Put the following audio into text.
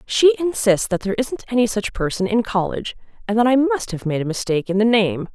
She insists that there isn't any such person in college, and that I must have made a mistake in the name.